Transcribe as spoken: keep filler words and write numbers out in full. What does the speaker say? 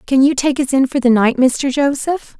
Can you take us in for the night, Mister Joseph?